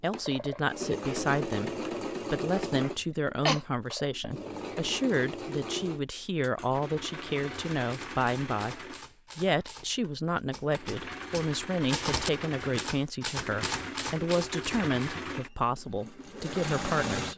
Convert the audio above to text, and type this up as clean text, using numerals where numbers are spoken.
Elsie did not sit beside them, but left them to their own conversation, assured that she would hear all that she cared to know by and by. Yet she was not neglected, for Miss Rennie had taken a great fancy to her, and was determined, if possible, to get her partners.